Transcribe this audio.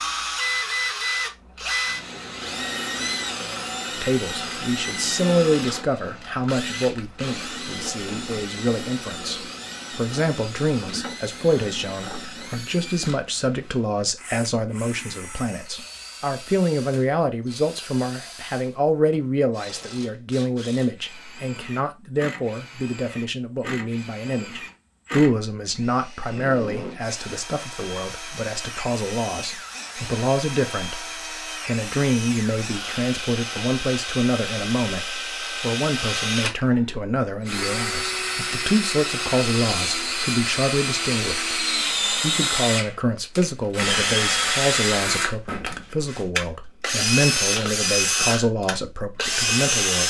tables, we should similarly discover how much of what we think we see is really inference. For example, dreams, as Freud has shown, are just as much subject to laws as are the motions of the planets. Our feeling of unreality results from our having already realized that we are dealing with an image, and cannot therefore be the definition of what we mean by an image. Dualism is not primarily as to the stuff of the world, but as to causal laws. If the laws are different, in a dream you may be transported from one place to another in a moment, or one person may turn into another under your eyes. If the two sorts of causal laws could be sharply distinguished, you could call an occurrence physical when it obeys causal laws appropriate to the physical world, and mental when it obeys causal laws appropriate to the mental world.